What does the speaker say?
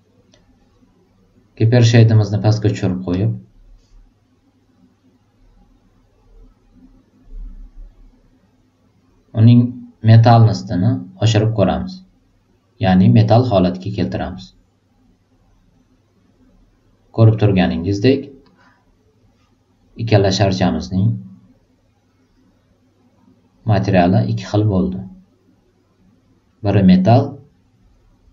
Giper şeýdimizni pastga çörüp goýup onuň metal nystyny aşyryp göramiz. Yani metal halatga keltiramiz. Görüp turganingizdek ikkala şarjamyzning materiali iki xil boldy. Biri metal,